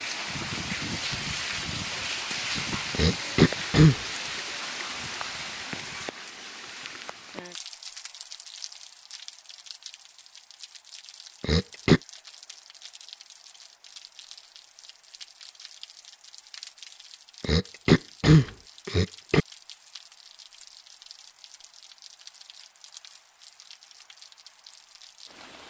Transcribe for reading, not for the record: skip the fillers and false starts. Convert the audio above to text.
Mm.